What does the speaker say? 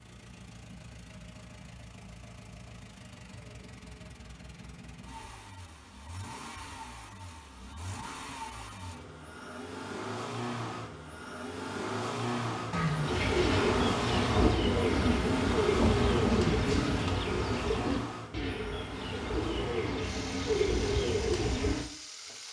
(no speech)